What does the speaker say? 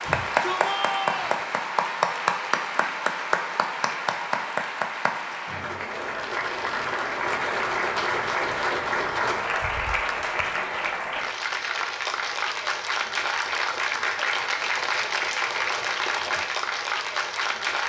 (no speech)